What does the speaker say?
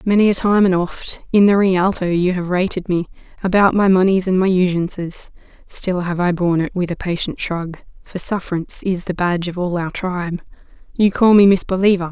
Many a time and oft, in the Rialto you have rated me, about my monies and my usances. Still have I borne it with a patient shrug, for sufferance is the badge of all our tribe. You call me misbeliever,